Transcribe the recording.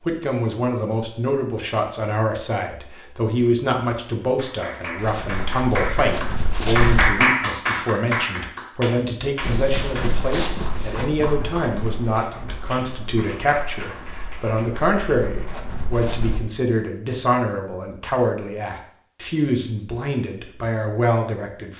Whitcomb was one of the most notable shots on our side, though he was not much to boast of in a rough-and-tumble fight, owing to the weakness before mentioned. For them to take possession of the place at any other time was not to constitute a capture, but on the contrary was to be considered a dishonorable and cowardly act, confused and blinded by our well-directed